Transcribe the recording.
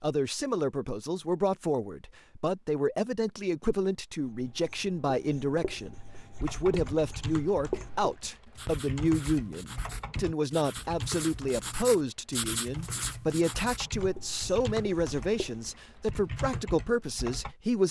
Other similar proposals were brought forward, but they were evidently equivalent to rejection by indirection, which would have left New York out of the new Union. Washington was not absolutely opposed to union, but he attached to it so many reservations that for practical purposes he was